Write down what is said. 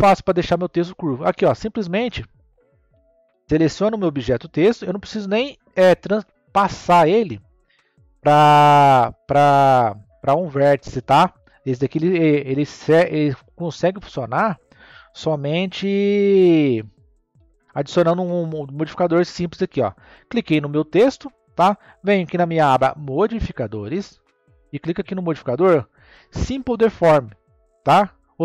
faço para deixar meu texto curvo? Aqui, ó, simplesmente seleciono o meu objeto texto, eu não preciso nem transpassar ele para um vértice, tá? Esse daqui ele consegue funcionar somente adicionando um modificador simples aqui, ó. Cliquei no meu texto, tá? Venho aqui na minha aba modificadores e clico aqui no modificador Simple Deform, tá?